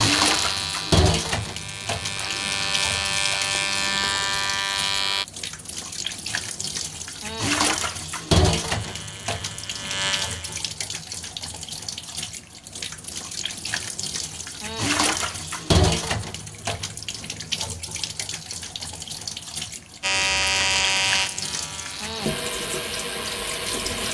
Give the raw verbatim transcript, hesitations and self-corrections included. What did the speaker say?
(no speech)